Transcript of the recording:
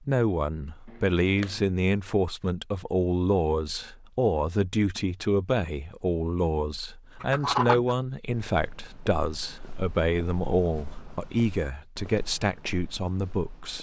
No one believes in the enforcement of all laws, or the duty to obey all laws, and no one, in fact, does obey them all, are eager to get statutes on the books